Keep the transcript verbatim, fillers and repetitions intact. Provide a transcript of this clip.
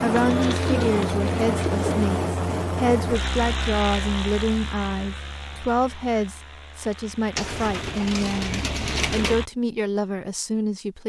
Around these figures were heads of snakes, heads with black jaws and glittering eyes, twelve heads such as might affright any man. And go to meet your lover as soon as you please.